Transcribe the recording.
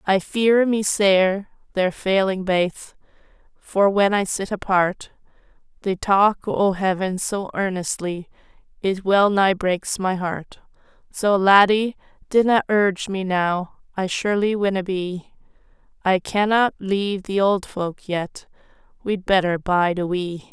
I fear me sair their failing baith, for when I sit apart, they talk o' heaven so earnestly, it well nigh breaks my heart. So laddie, dinna urge me now, I surely winna be. I cannot leave the old folk yet, we'd better bide a wee.